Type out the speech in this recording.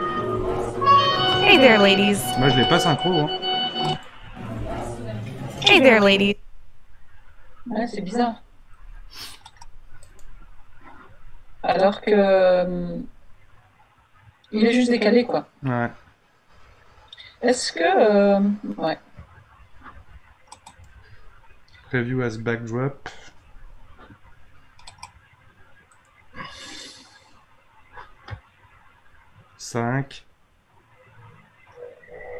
Hey there, ladies. Moi, je l'ai pas synchro. Hein. Hey there, ladies. Ouais, c'est bizarre. Alors que... il est juste décalé, quoi. Ouais. Est-ce que... ouais. Preview as backdrop.